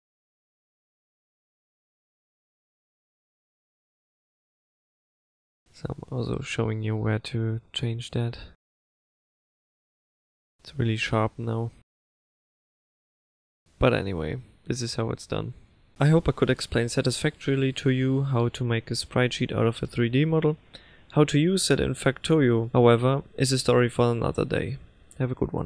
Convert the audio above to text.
So I'm also showing you where to change that. It's really sharp now. But anyway, this is how it's done. I hope I could explain satisfactorily to you how to make a sprite sheet out of a 3D model. How to use it in Factorio, however, is a story for another day. Have a good one.